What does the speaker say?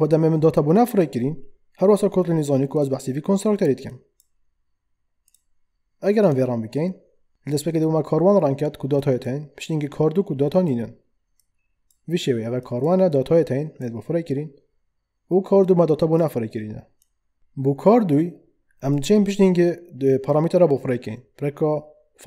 خودم من داتا بو نفرکرین هر واسه کتل نظامی که از بحثی وی کنستراکتر ایتکم. اگر هم ویران بکن دست بکده اومد کاروان ران کرد که داتا تین پشت اینکه کاردو که داتا نینن ویشه وی اول کاروان داتا تین مد بفرکرین او کاردو ما داتا بو نفرکرینه بو کاردوی ام چین پشت اینکه پارامتر را بفرکین پرکا